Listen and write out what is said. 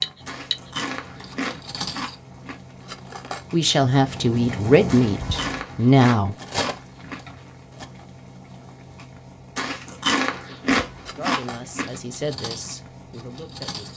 We shall have to eat red meat now. Guarding us, as he said this, with a look that was